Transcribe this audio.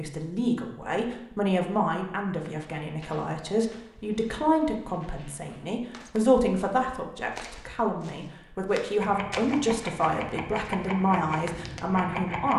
the legal way, money of mine and of Yevgeny Nikolaitch's, you decline to compensate me, resorting for that object to calumny, with which you have unjustifiably blackened in my eyes a man whom